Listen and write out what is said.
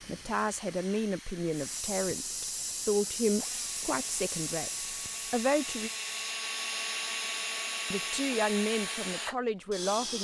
Matthias had a mean opinion of Terence, thought him quite second-rate. The two young men from the college were laughing